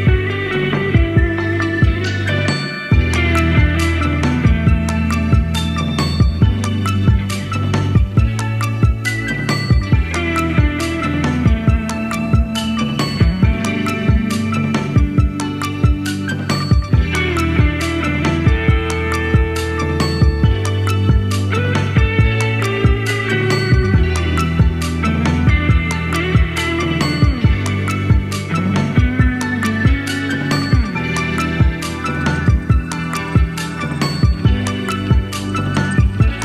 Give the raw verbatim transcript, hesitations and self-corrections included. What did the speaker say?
(no speech)